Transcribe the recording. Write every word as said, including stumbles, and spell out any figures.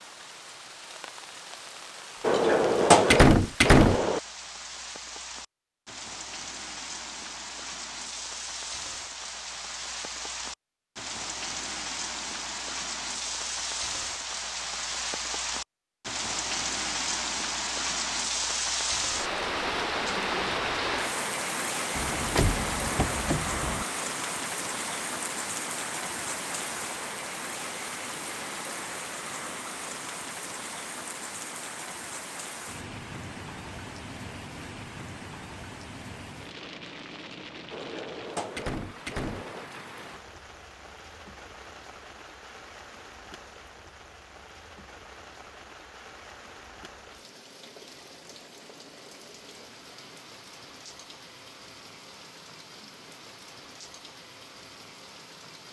(no speech)